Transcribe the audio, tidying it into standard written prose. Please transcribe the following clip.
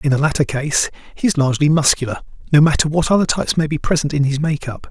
In the latter case, he's largely muscular, no matter what other types may be present in his makeup.